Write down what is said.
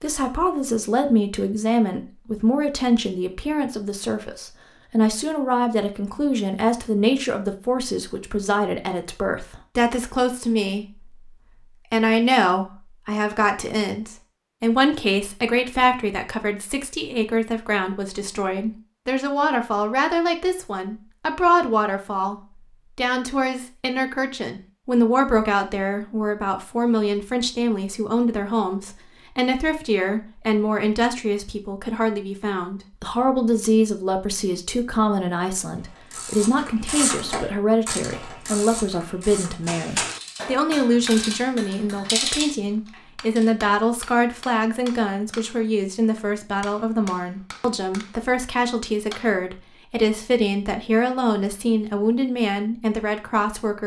This hypothesis led me to examine with more attention the appearance of the surface, and I soon arrived at a conclusion as to the nature of the forces which presided at its birth. Death is close to me, and I know I have got to end. In one case, a great factory that covered 60 acres of ground was destroyed. There's a waterfall rather like this one, a broad waterfall, down towards Innertkirchen. When the war broke out, there were about 4 million French families who owned their homes, and the thriftier and more industrious people could hardly be found. The horrible disease of leprosy is too common in Iceland. It is not contagious, but hereditary, and lepers are forbidden to marry. The only allusion to Germany in the whole painting is in the battle-scarred flags and guns which were used in the First Battle of the Marne. In Belgium, the first casualties occurred. It is fitting that here alone is seen a wounded man and the Red Cross workers